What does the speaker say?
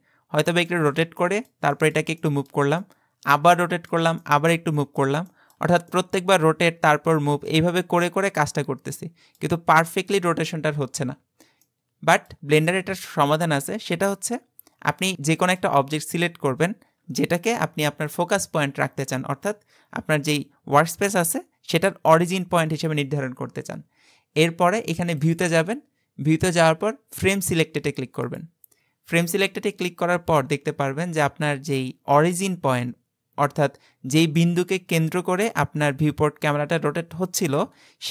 হয়তো বা একটু রোটেট করে তারপর এটাকে একটু মুভ করলাম, আবার রোটেট করলাম, আবার একটু মুভ করলাম, অর্থাৎ প্রত্যেকবার রোটেট তারপর মুভ এইভাবে করে করে কাজটা করতেছি, কিন্তু পারফেক্টলি রোটেশনটা হচ্ছে না। বাট ব্লেন্ডারে একটা সমাধান আছে, সেটা হচ্ছে আপনি যে কোনো একটা অবজেক্ট সিলেক্ট করবেন যেটাকে আপনি আপনার ফোকাস পয়েন্ট রাখতে চান, অর্থাৎ আপনার যেই ওয়ার্কস্পেস আছে সেটার অরিজিন পয়েন্ট হিসেবে নির্ধারণ করতে চান। এরপরে এখানে ভিউতে যাবেন, ভিউতে যাওয়ার পর ফ্রেম সিলেক্টেডে ক্লিক করবেন। ফ্রেম সিলেক্টেডে ক্লিক করার পর দেখতে পারবেন যে আপনার যেই অরিজিন পয়েন্ট, অর্থাৎ যেই বিন্দুকে কেন্দ্র করে আপনার ভিউপোর্ট ক্যামেরাটা রোটেট হচ্ছিল